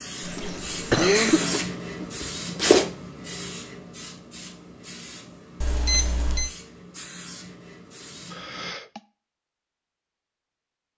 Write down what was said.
You?